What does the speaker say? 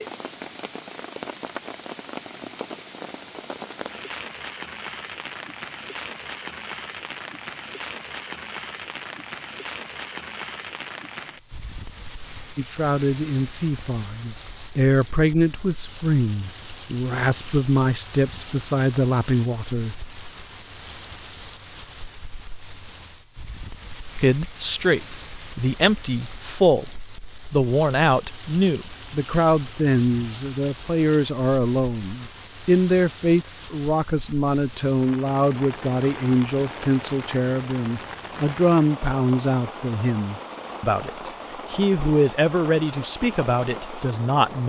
Shrouded in sea fog, air pregnant with spring, rasp of my steps beside the lapping water. Hid straight, the empty full, the worn out new. The crowd thins, the players are alone. In their faith's raucous monotone, loud with gaudy angels, tinsel cherubim, a drum pounds out the hymn. About it. He who is ever ready to speak about it does not